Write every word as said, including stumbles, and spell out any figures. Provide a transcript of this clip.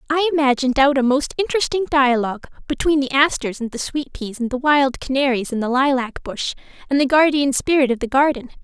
I imagined out a most interesting dialogue between the asters and the sweet peas and the wild canaries and the lilac bush and the guardian spirit of the garden.